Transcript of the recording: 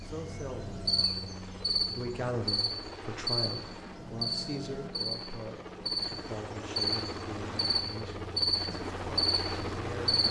So seldom do we gather for triumph, or of Caesar, or of